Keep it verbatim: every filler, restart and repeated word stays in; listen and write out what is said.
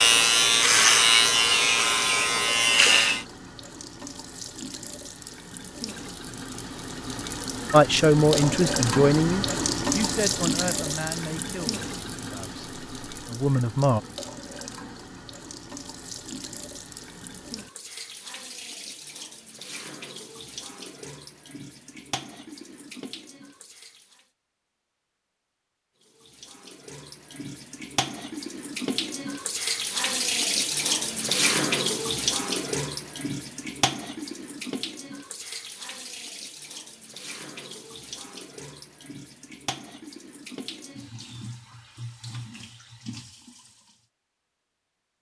Might show more interest in joining you. You said on Earth a man may kill me. A woman of Mars.